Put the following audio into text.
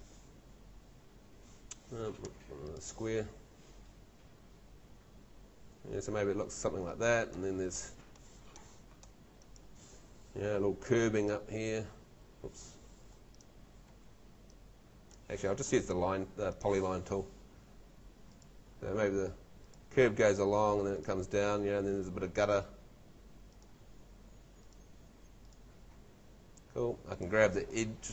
square. Yeah, so maybe it looks something like that, and then there's a little curbing up here. Oops. Actually, I'll just use the polyline tool. So maybe the curve goes along and then it comes down, and then there's a bit of gutter. Cool. I can grab the edge